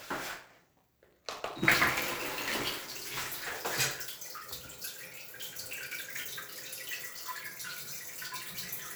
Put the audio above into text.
(no speech)